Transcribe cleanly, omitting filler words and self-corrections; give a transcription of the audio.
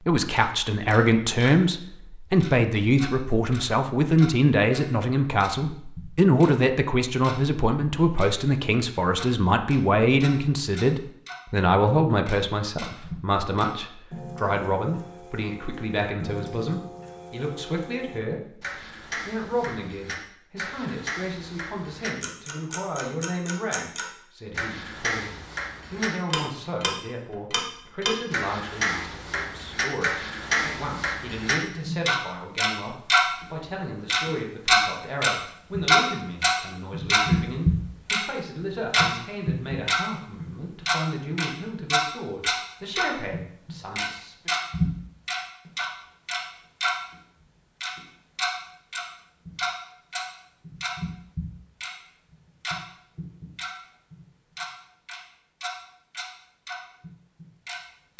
It was couched in arrogant terms, and bade the youth report himself within 10 days at Nottingham Castle, in order that the question of his appointment to a post in the King's Foresters might be weighed and considered. "Then I will hold my post myself, Master Much," cried Robin, putting it quickly back into his bosom. He looked swiftly at her, then at Robin again. "His Highness graciously condescended to inquire your name and rank," said he, calling King Adele Marceau, therefore credited largely Master Philip's story. At once he deserted to satisfy or gain wrath by telling him the story of the peacocked arrow. When the Lincoln men came noisily trooping in, his face had lit up and his hand had made a half movement to find the jewelled hilt of his sword. The sheriff had some suspicion.